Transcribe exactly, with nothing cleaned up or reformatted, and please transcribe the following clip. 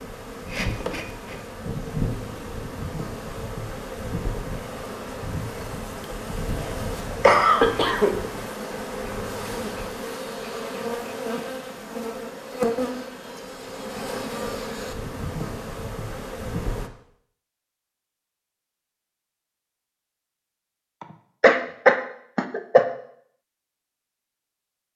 (no speech)